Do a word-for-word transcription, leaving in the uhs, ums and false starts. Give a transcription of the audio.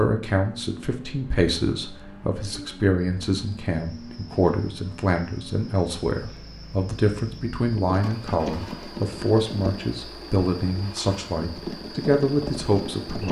recounts in fifteen paces of his experiences in camp, in quarters, in Flanders, and elsewhere, of the difference between line and color, of forced marches, billeting, and such like, together with his hopes of